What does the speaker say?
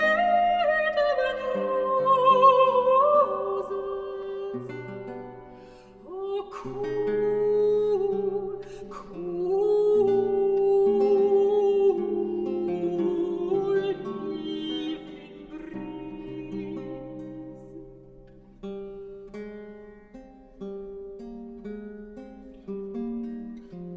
(no speech)